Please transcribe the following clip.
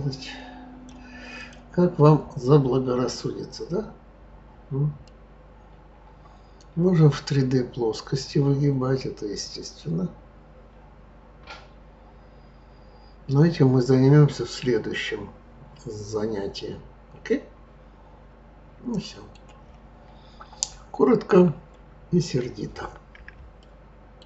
Как вам заблагорассудится, да? Можем в 3D плоскости выгибать, это естественно. Но этим мы займемся в следующем занятии. Окей? Ну все. Коротко и сердито.